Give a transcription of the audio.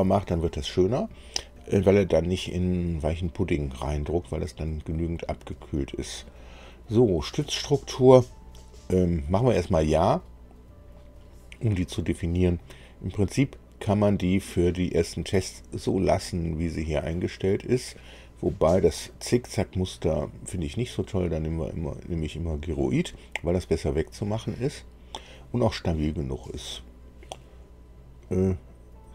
macht, dann wird das schöner, weil er dann nicht in weichen Pudding reindruckt, weil das dann genügend abgekühlt ist. So, Stützstruktur machen wir erstmal ja, um die zu definieren. Im Prinzip kann man die für die ersten Tests so lassen, wie sie hier eingestellt ist. Wobei das Zickzack-Muster finde ich nicht so toll, da nehme ich immer Gyroid, weil das besser wegzumachen ist und auch stabil genug ist.